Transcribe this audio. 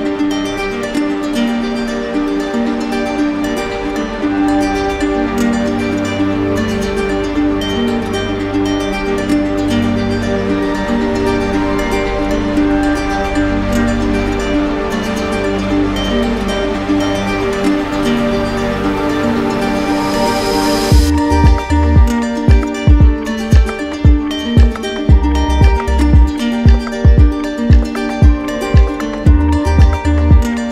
(no speech)